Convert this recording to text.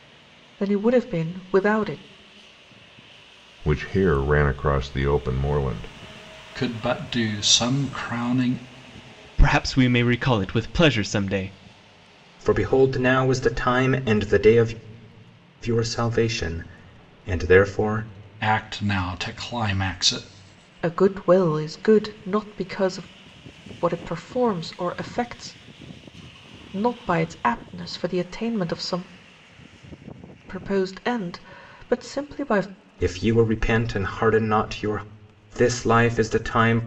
than he would have been without it. Which here ran across the open moorland. Could but do some crowning. Perhaps we may recall it with pleasure some day. For behold, now is the time and the day of your salvation, and therefore act now to climax it. A good will is good not because of what it performs or affects, not by its aptness for the attainment of some proposed end, but simply by if ye will repent and harden not your this life is the time